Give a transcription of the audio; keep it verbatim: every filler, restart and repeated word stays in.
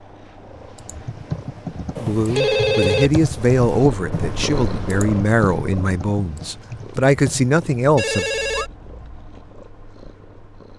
Blue, with a hideous veil over it that chilled the very marrow in my bones. But I could see nothing else of